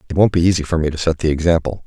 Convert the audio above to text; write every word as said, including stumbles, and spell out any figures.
It won't be easy for me to set the example.